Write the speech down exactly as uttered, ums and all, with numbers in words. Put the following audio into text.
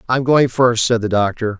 "I'm going first," said the doctor.